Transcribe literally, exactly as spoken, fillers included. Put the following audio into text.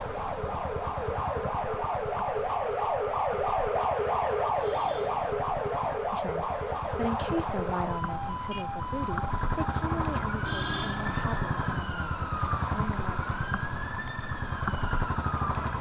But in case they light on their considerable booty, they commonly undertake some more hazardous enterprises on their lifetime.